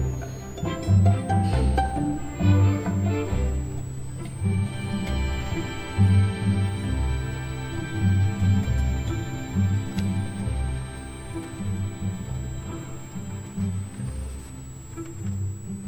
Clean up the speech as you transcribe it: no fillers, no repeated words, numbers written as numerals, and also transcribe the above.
(no speech)